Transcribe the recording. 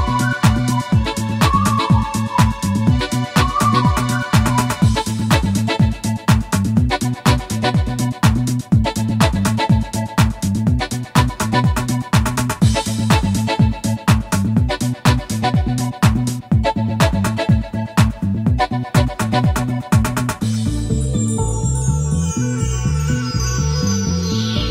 (no speech)